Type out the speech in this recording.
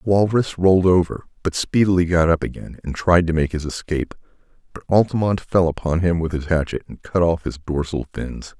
Walrus rolled over, but speedily got up again and tried to make his escape. But Altamont fell upon him with his hatchet and cut off his dorsal fins.